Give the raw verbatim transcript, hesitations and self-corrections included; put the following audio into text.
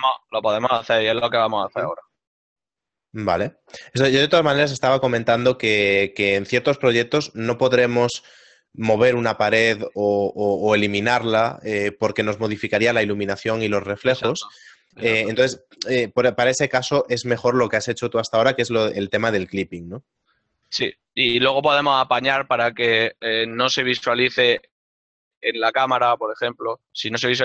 lo podemos hacer y es lo que vamos a hacer ahora. Vale. Yo de todas maneras estaba comentando que, que en ciertos proyectos no podremos mover una pared o, o, o eliminarla eh, porque nos modificaría la iluminación y los reflejos. Exacto. Exacto. Eh, entonces, eh, por, para ese caso es mejor lo que has hecho tú hasta ahora, que es lo, el tema del clipping, ¿no? Sí, y luego podemos apañar para que eh, no se visualice en la cámara, por ejemplo, si no se visualiza